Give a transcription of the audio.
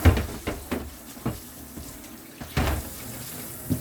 (no speech)